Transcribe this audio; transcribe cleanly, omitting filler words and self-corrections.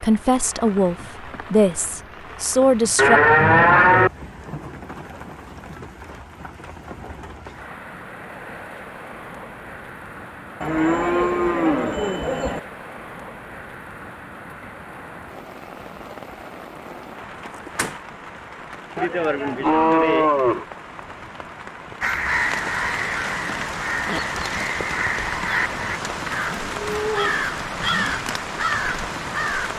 confessed a wolf. This sore distress.